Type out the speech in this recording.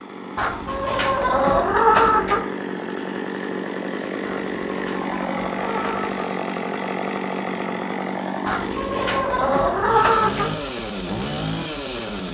(no speech)